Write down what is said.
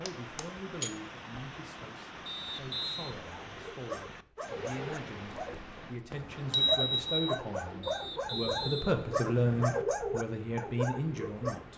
They firmly believe that monkey space so thoroughly has fallen that he imagined the attentions which were bestowed upon him were for the purpose of learning whether he had been injured or not.